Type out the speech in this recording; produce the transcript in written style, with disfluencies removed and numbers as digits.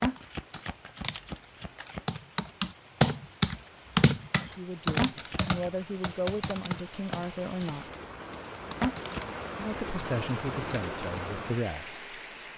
he would do it, and whether he would go with them unto King Arthur or not. Let the procession through the cemetery was progressed.